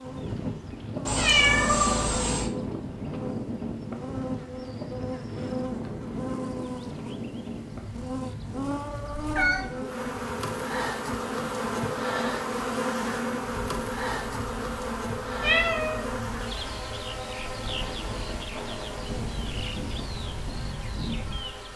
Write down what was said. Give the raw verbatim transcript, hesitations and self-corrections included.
(no speech)